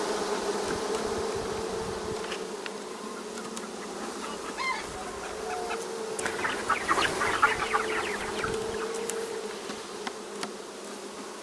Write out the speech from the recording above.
(no speech)